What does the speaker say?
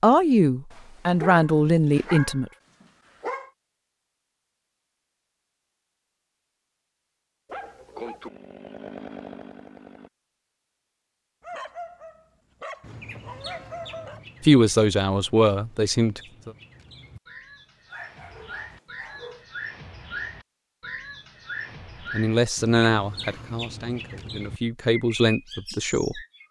Are you and Randall Linley intimate? Few as those hours were, they seemed to... And in less than an hour had cast anchor within a few cables' length of the shore.